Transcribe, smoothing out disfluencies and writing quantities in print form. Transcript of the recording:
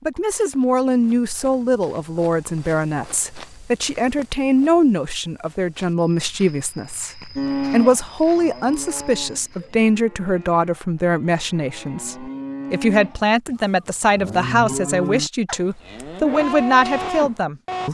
But Mrs. Morland knew so little of lords and baronets that she entertained no notion of their general mischievousness, and was wholly unsuspicious of danger to her daughter from their machinations. If you had planted them at the side of the house as I wished you to, the wind would not have killed them.